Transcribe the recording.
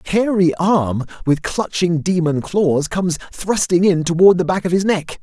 hairy arm with clutching demon claws comes thrusting in toward the back of his neck.